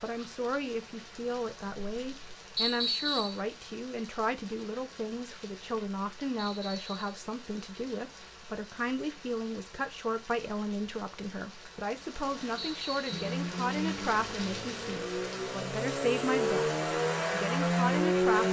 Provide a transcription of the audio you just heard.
But I'm sorry if you feel it that way, and I'm sure I'll write to you and try to do little things for the children often now that I shall have something to do with." But her kindly feeling was cut short by Ellen interrupting her. "But I suppose nothing short of getting caught in a trap will make me cease, so I'd better save my breath. Getting caught in a trap